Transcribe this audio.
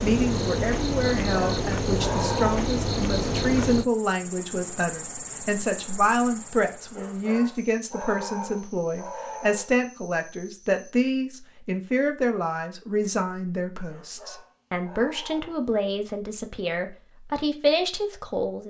Meetings were everywhere held at which the strongest and most treasonable language was uttered, and such violent threats were used against the persons employed as stamp collectors that these, in fear of their lives, resigned their posts, and burst into a blaze and disappear. But he finished his coals